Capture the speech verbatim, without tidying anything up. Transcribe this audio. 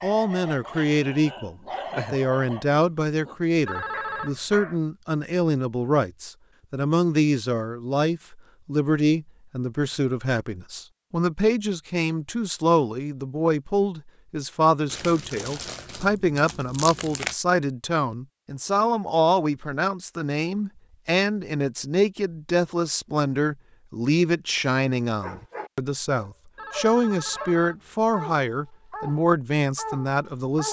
All men are created equal. They are endowed by their Creator with certain unalienable rights, that among these are life, liberty, and the pursuit of happiness. When the pages came too slowly, the boy pulled his father's coat-tail, piping up in a muffled, excited tone, "In solemn awe we pronounce the name, and in its naked, deathless splendor leave it shining on." The South, showing a spirit far higher and more advanced than that of the listening